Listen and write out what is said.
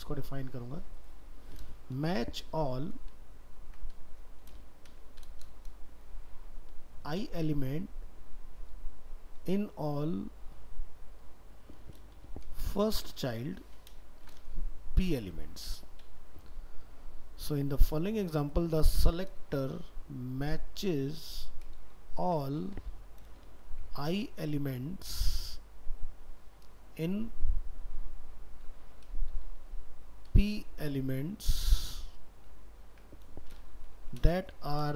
इसको डिफाइन करूंगा, match all I element in all first child P elements. So in the following example, the selector matches all I elements in P elements that are